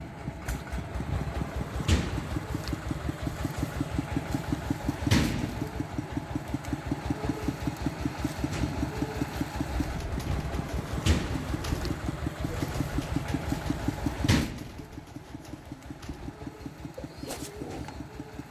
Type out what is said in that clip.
(no speech)